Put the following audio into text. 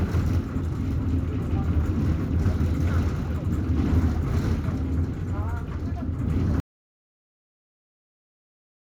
(no speech)